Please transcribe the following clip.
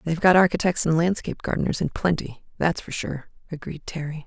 They've got architects and landscape gardeners in plenty, that's for sure, agreed Terry.